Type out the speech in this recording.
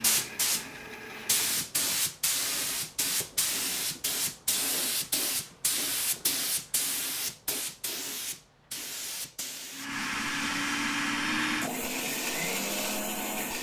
(no speech)